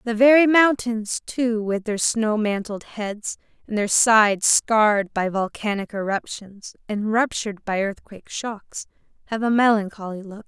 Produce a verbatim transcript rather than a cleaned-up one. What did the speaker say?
The very mountains, too, with their snow-mantled heads, and their sides scarred by volcanic eruptions and ruptured by earthquake shocks, have a melancholy look.